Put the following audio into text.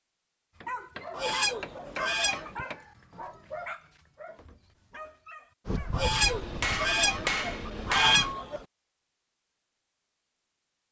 (no speech)